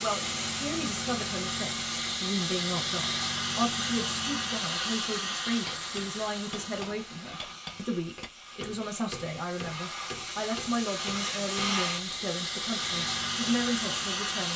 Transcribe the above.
Well, he only discovered her mistake, the room being locked up, after he had stooped down and close over the stranger, who was lying with his head away from her. The week, it was on a Saturday, I remember, I left my lodgings early in the morning to go into the country, with no intention of returning